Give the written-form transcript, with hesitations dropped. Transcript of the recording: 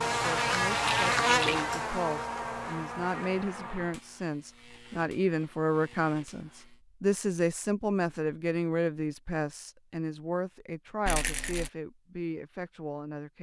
And has not made his appearance since, not even for a reconnaissance. This is a simple method of getting rid of these pests, and is worth a trial to see if it be effectual in other cases.